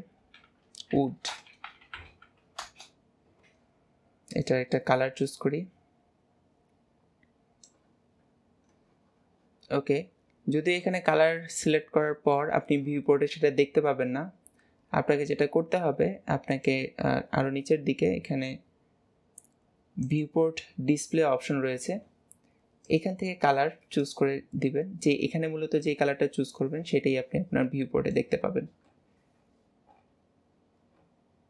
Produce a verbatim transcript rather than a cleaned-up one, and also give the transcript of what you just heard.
Would, এটা একটা colour choose করি। ওকে, যদি এখানে কালার সিলেক্ট করার পর আপনি ভিউপোর্টে সেটা দেখতে পাবেন না, আপনাকে যেটা করতে হবে, আপনাকে আরও নিচের দিকে এখানে ভিউপোর্ট ডিসপ্লে অপশন রয়েছে, এখান থেকে কালার চুজ করে দিবেন। যে এখানে মূলত যে কালারটা চুজ করবেন সেটাই আপনি আপনার ভিউপোর্টে দেখতে পাবেন।